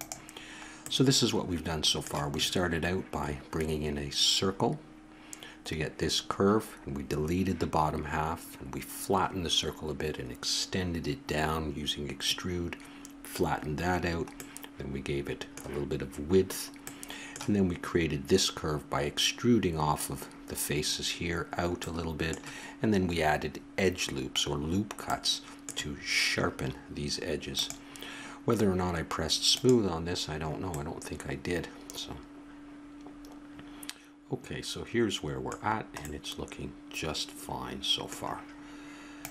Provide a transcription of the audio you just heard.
So this is what we've done so far. We started out by bringing in a circle to get this curve, and we deleted the bottom half, and we flattened the circle a bit and extended it down using extrude, flattened that out, then we gave it a little bit of width, and then we created this curve by extruding off of the faces here out a little bit, and then we added edge loops or loop cuts to sharpen these edges. Whether or not I pressed smooth on this, I don't know. I don't think I did. So okay, so here's where we're at, and it's looking just fine so far.